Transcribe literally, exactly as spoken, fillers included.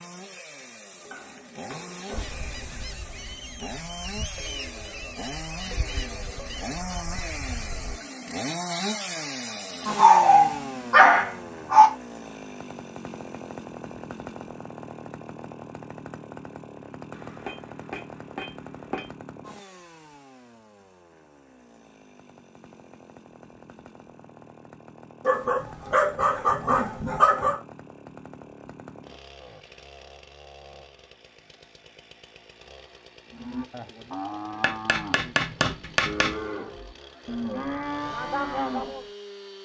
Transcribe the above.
Vamos.